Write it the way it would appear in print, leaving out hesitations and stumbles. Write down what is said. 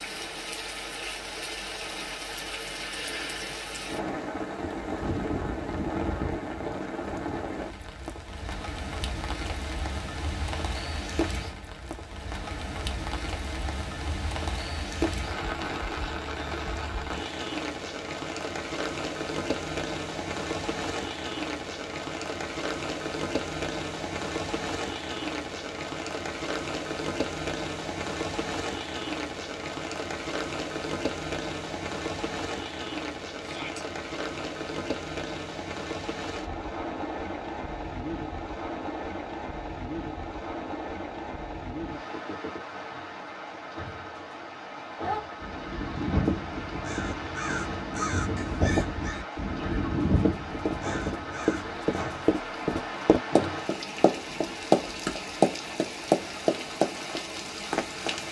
(no speech)